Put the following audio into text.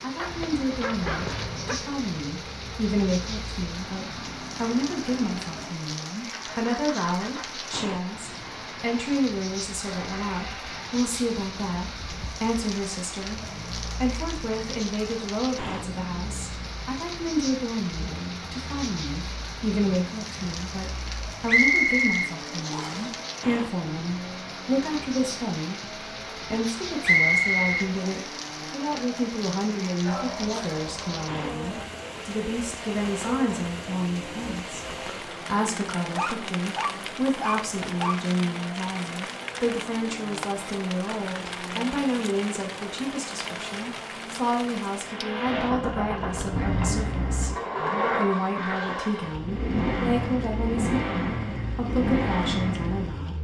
I don't remember doing that. It's funny. You're gonna make it to me, but I will never give myself to anyone. Another ride? She asked, entering the room as the servant went out. We'll see about that, answered her sister, and forthwith invaded the lower parts of the house. I'd recommend you adore me, to follow me. You're gonna make love to me, but I will never give myself to anyone. Here, Foreman, look after this phone, and stick it to us so I can get it without looking through 150 others tomorrow morning. Did the beast give any signs of wanting to dance? Asked Ricardo quickly, with absolutely genuine anxiety. Though the furniture was less than a year old, and by no means of the cheapest description, slovenly housekeeper had bought the brightness of every surface. In a white velvet tea gown, lay a coat ebony slipper, a book of fashions on her lap.